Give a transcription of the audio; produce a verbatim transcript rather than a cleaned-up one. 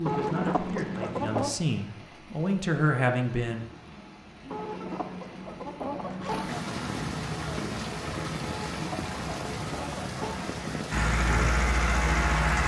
who has not appeared lately on the scene, owing to her having been